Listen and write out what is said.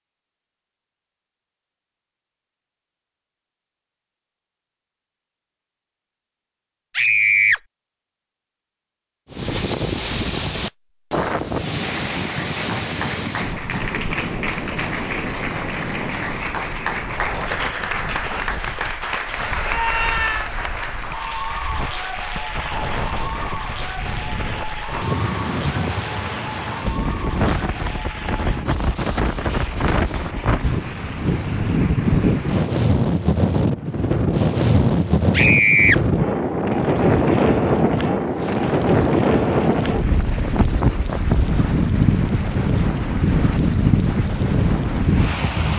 (no speech)